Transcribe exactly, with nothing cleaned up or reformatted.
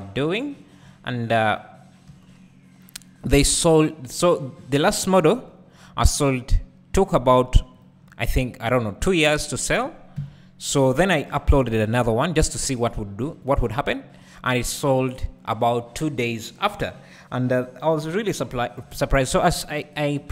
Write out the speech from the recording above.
doing, and uh, they sold. So the last model I sold took about, I think, I don't know, two years to sell. So then I uploaded another one just to see what would do, what would happen, and it sold about two days after. And uh, I was really surprised. So as I, I